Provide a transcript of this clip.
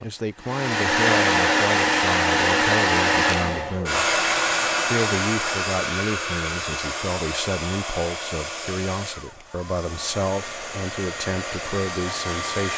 As they climbed the hill on the farther side, Anchises began to move. Here the youth forgot many things as he felt a sudden impulse of curiosity, or about himself, and to attempt to probe his sensations.